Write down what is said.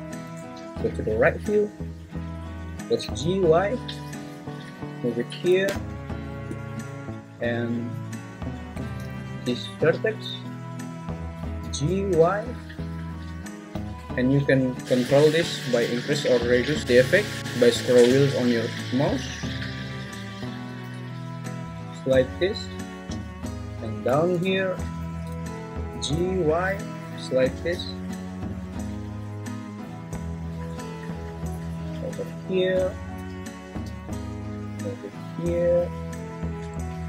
Go to the right view, that's GUI, move it here, and this vertex, GUI, and you can control this by increase or reduce the effect by scroll wheel on your mouse. Like this, and down here, GUI, like this. Over here,